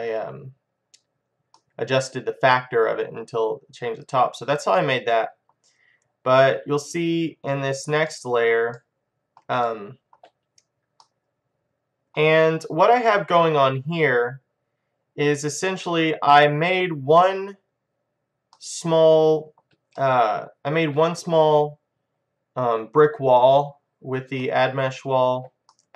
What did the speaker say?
adjusted the factor of it until I changed the top. So that's how I made that. But you'll see in this next layer, and what I have going on here is essentially I made one small brick wall with the add mesh wall